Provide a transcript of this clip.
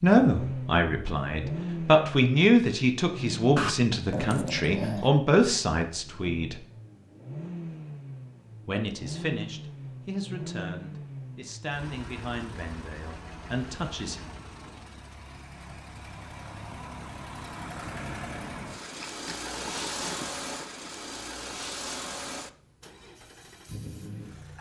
"No," I replied, but we knew that he took his walks into the country on both sides Tweed. When it is finished, he has returned, is standing behind Vendale, and touches him.